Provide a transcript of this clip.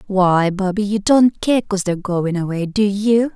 Why, Bobby, you don't care 'cause they're going away, do you?